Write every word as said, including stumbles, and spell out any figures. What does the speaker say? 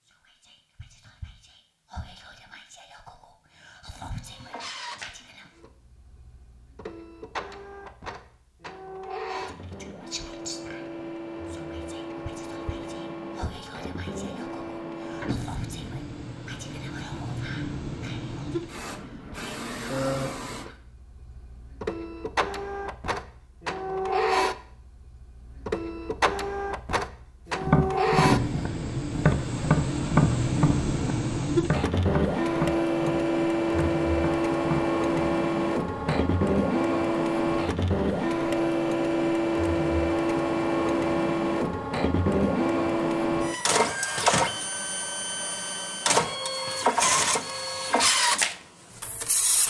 (no speech)